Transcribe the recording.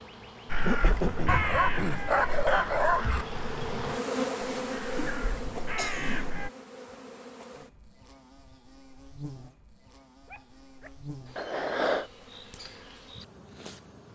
(no speech)